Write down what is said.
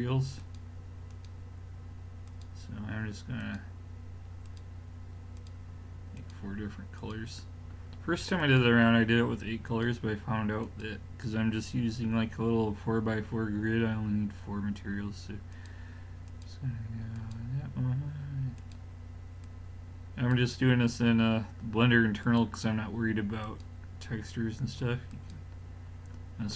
wheels. So I'm just gonna make 4 different colors. First time I did the round, I did it with 8 colors, but I found out that because I'm just using like a little 4x4 grid, I only need 4 materials. So just gonna go that one. I'm just doing this in Blender internal because I'm not worried about textures and stuff.